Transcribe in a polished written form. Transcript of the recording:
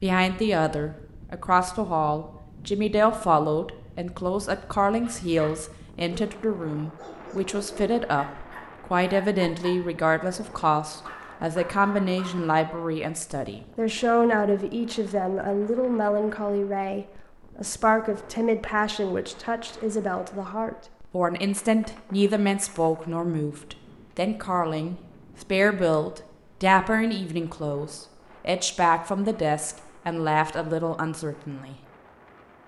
behind the other. Across the hall, Jimmie Dale followed and close at Carling's heels entered the room, which was fitted up, quite evidently regardless of cost, as a combination library and study. There shone out of each of them a little melancholy ray, a spark of timid passion which touched Isabel to the heart. For an instant, neither man spoke nor moved. Then Carling, spare-built, dapper in evening clothes, edged back from the desk and laughed a little uncertainly.